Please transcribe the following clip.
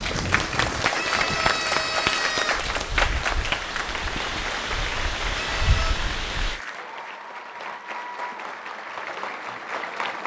(no speech)